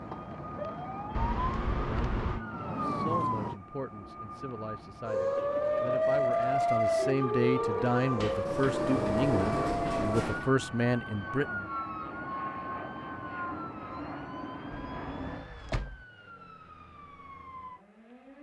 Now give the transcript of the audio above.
So much importance in civilized society that if I were asked on the same day to dine with the first Duke in England and with the first man in Britain,